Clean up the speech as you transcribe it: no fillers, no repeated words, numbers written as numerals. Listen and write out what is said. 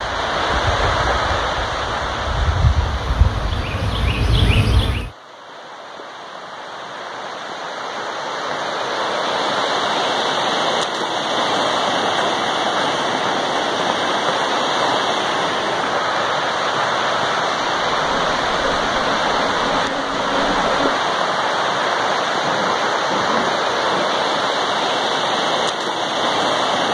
(no speech)